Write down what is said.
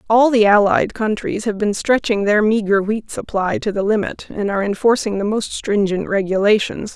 All the Allied countries have been stretching their meager wheat supply to the limit and are enforcing the most stringent regulations.